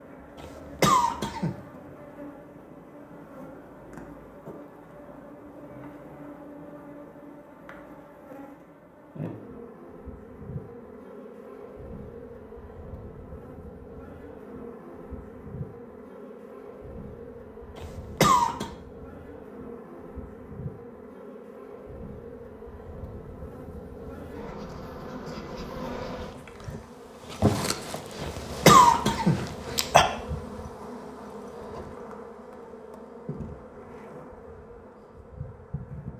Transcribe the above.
(no speech)